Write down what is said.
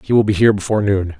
He will be here before noon.